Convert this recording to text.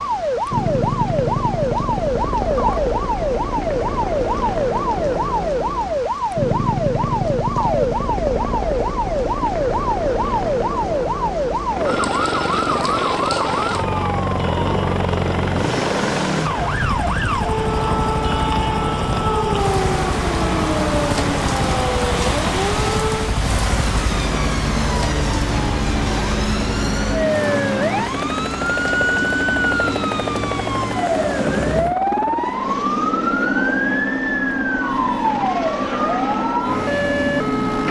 (no speech)